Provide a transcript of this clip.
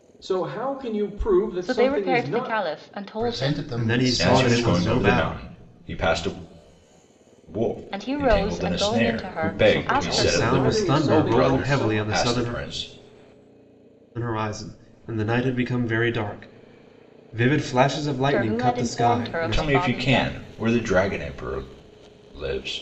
So how can you prove that something is not... So they repaired to the Caliph and told him. And then he saw that it was no doubt. He passed a wolf. And he rose and going into her, asked her. The sound was thunder rolling heavily on the southern horizon, and the night had become very dark. Vivid flashes of lightning cut the sky. Tell me if you can, where the Dragon Emperor lives.